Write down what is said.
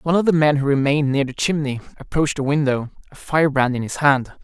One of the men who remained near the chimney approached the window, a firebrand in his hand.